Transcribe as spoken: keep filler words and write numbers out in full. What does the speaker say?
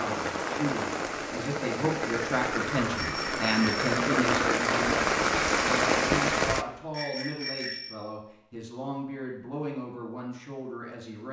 as if they hope to attract attention, and attention is a tall, middle-aged fellow, his long beard blowing over one shoulder as he